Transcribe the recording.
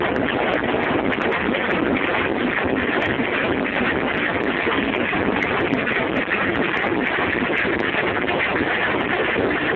(no speech)